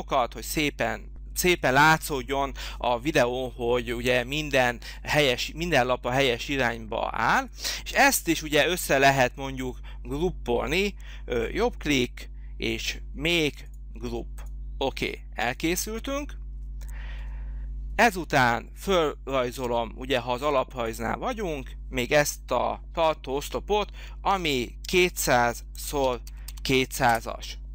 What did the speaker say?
hogy szépen látszódjon a videón, hogy ugye minden lap a helyes irányba áll, és ezt is ugye össze lehet mondjuk gruppolni, jobb klik, és make group. Oké, elkészültünk. Ezután fölrajzolom, ugye ha az alaprajznál vagyunk, még ezt a tartóoszlopot, ami 200 x 200-as.